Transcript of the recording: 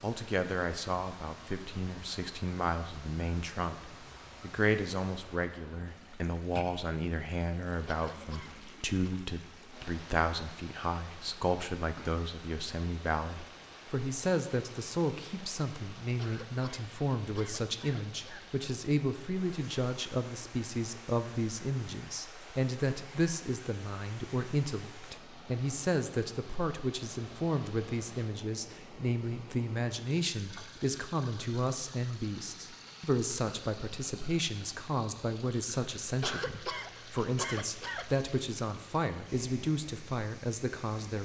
Altogether I saw about 15 or 16 miles of the main trunk. The grade is almost regular, and the walls on either hand are about from 2,000 to 3,000 feet high, sculptured like those of Yosemite Valley. For he says that the soul keeps something, namely, not informed with such image, which is able freely to judge of the species of these images, and that this is the mind or intellect. And he says that the part which is informed with these images, namely, the imagination, is common to us and beasts. Whatever is such by participation is caused by what is such essentially. For instance, that which is on fire is reduced to fire as the cause thereof.